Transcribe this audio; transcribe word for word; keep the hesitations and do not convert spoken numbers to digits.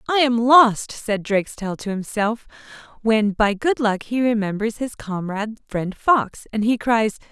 "I am lost," said Drakestail to himself, when by good luck he remembers his comrade friend Fox, and he cries,